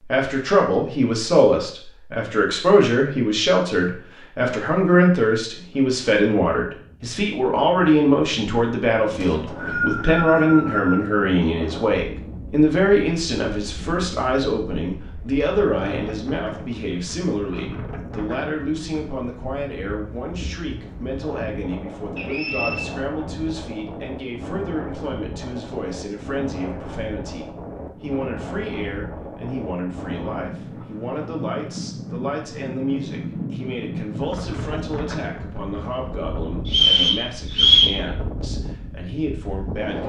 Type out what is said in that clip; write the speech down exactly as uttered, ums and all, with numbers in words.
After trouble, he was solaced. After exposure, he was sheltered. After hunger and thirst, he was fed and watered. His feet were already in motion toward the battlefield, with Penrod and Hermann hurrying in his wake. In the very instant of his first eye's opening, the other eye and his mouth behaved similarly, the latter loosing upon the quiet air one shriek of mental agony before the little dog scrambled to his feet and gave further employment to his voice in a frenzy of profanity. He wanted free air, and he wanted free life. He wanted the lights, the lights and the music. He made a convulsive frontal attack upon the hobgoblin, and the massacre began. And he had formed bad